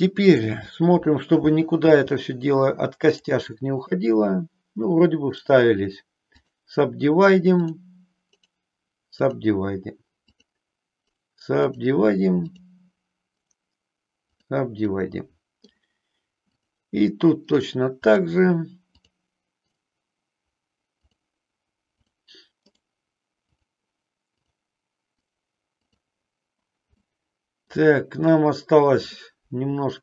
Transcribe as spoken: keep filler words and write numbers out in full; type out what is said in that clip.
Теперь смотрим, чтобы никуда это все дело от костяшек не уходило. Ну, вроде бы вставились. Subdividим. Subdividим. Subdividим. Subdividим. И тут точно так же. Так, нам осталось немножко